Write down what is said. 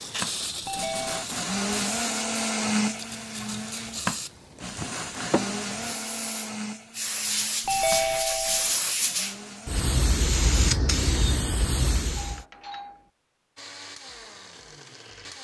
(no speech)